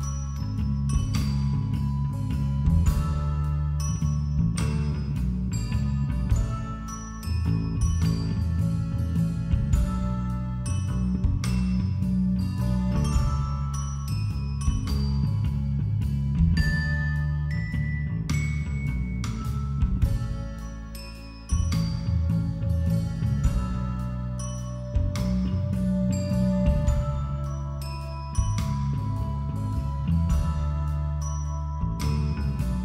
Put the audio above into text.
(no speech)